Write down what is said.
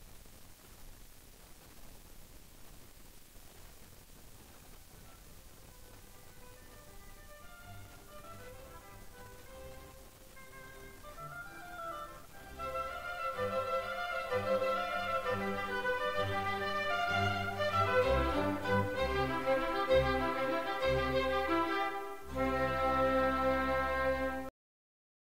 (no speech)